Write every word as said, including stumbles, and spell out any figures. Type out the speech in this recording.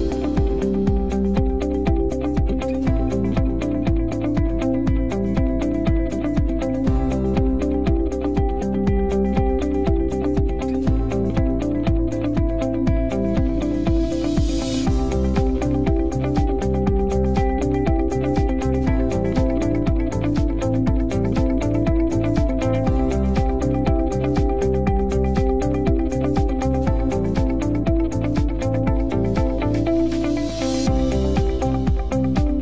(no speech)